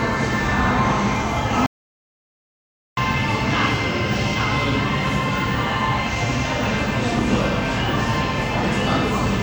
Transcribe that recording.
(no speech)